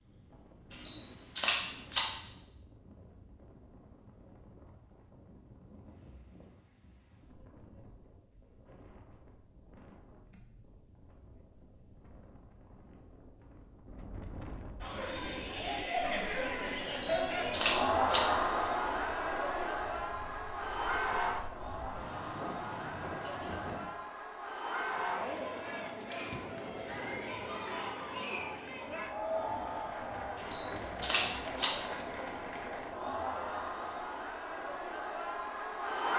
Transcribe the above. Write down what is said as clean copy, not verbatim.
(no speech)